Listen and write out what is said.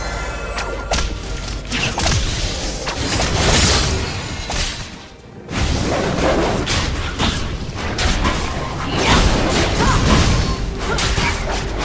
(no speech)